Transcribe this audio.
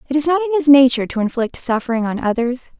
It is not in his nature to inflict suffering on others,